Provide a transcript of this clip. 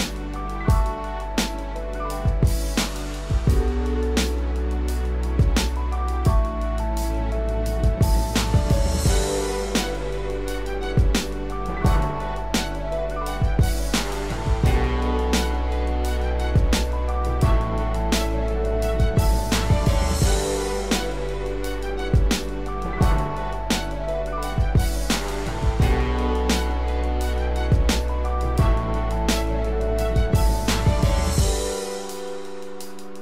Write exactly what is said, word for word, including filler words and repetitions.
(no speech)